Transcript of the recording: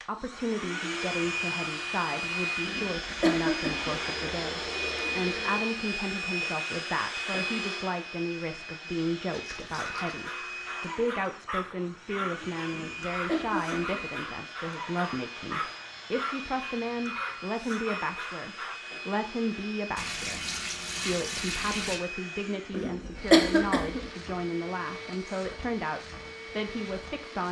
Opportunities of getting to Hetty's side would be sure to turn up in the course of the day, and Adam contented himself with that, for he disliked any risk of being joked about Hetty. The big, outspoken, fearless man was very shy and diffident as to his love-making. If you trust a man, let him be a bachelor. Let him be a bachelor. Feel it compatible with his dignity and superior knowledge to join in the laugh, until it turned out that he was fixed on